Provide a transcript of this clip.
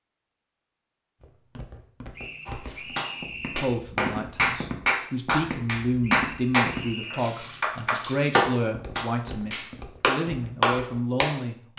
Hold for the lighthouse, whose beacon loomed dimly through the fog like a grey blur of white and mist, living away from lonely,